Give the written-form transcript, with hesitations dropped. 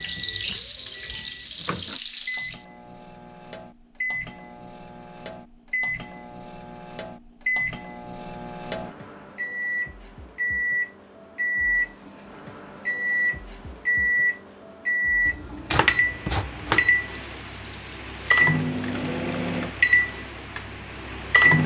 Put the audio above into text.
(no speech)